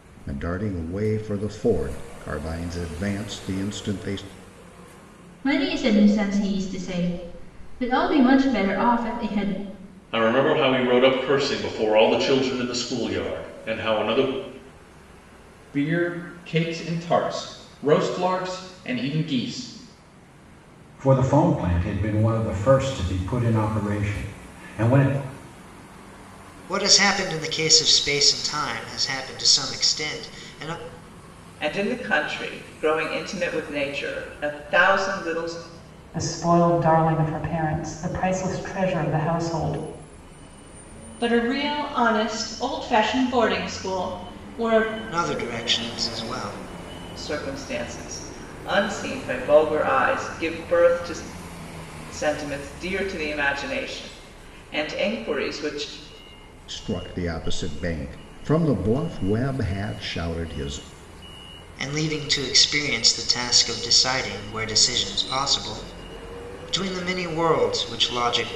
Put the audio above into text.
and darting away for the ford, carbines advanced the instant they... Many is a nuisance, he used to say. We'd all be much better off if they had... I remember how he rode up cursing before all the children in the schoolyard, and how another... Beer, cakes and tarts, roast larks, and even geese. For the foam plant had been one of the first to be put in operation, and when it... What has happened in the case of space and time has happened to some extent, and in the country, growing intimate with nature, 1,000 little... The spoiled darling of her parents, the priceless treasure of the household. But a real, honest, old-fashioned boarding school, where... In other directions as well. Circumstances, unseen by vulgar eyes, give birth to sentiments dear to the imagination, and inquiries which... Struck the opposite bank. From the bluff Webb had shouted his... And leaving to experience the task of deciding where decision is possible, between the many worlds which logic